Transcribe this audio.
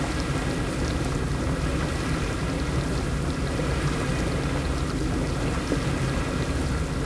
(no speech)